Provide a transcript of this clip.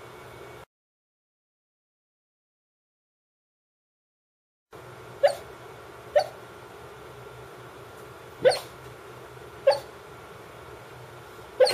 (no speech)